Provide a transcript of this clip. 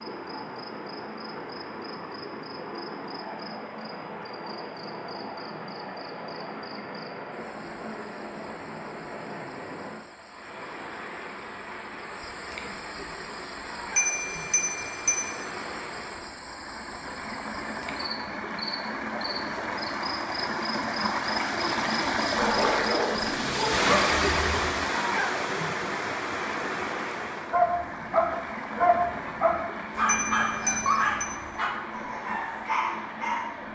(no speech)